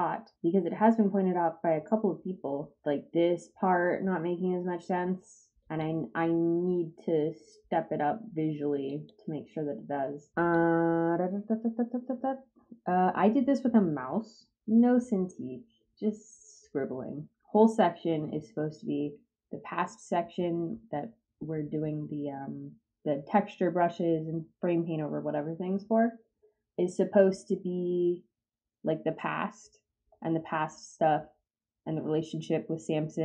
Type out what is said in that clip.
because it has been pointed out by a couple of people, like this part not making as much sense, and I need to step it up visually to make sure that it does. I did this with a mouse, no Cintiq, just scribbling. Whole section is supposed to be the past section that we're doing the texture brushes and frame paint over whatever things for, is supposed to be like the past and the past stuff and the relationship with Samson